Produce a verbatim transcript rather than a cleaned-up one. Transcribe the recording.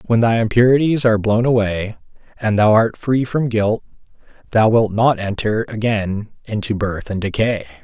When thy impurities are blown away, and thou art free from guilt, thou wilt not enter again into birth and decay.